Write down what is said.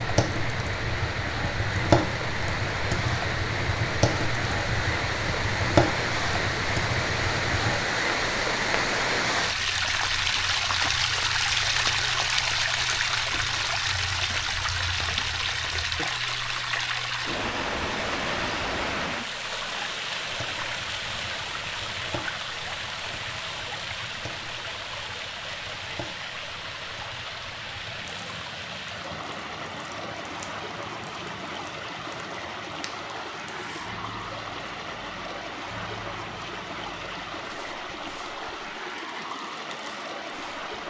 (no speech)